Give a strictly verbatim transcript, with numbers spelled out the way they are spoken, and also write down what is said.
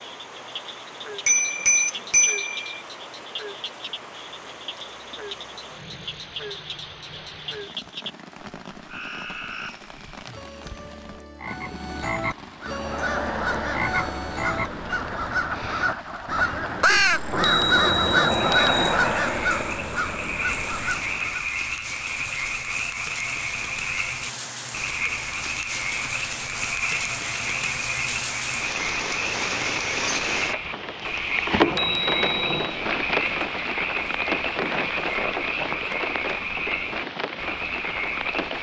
(no speech)